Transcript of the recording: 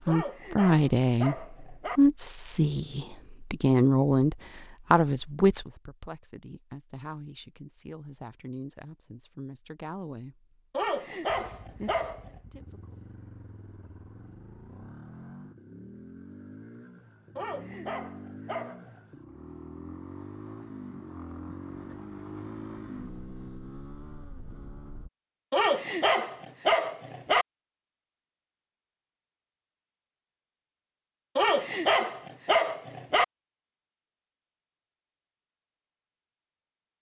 on Friday. Let's see, began Roland, out of his wits with perplexity as to how he should conceal his afternoon's absence from Mr. Galloway. It's difficult.